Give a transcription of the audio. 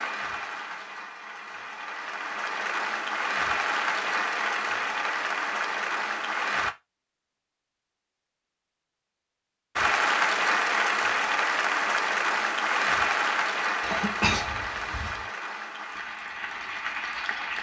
(no speech)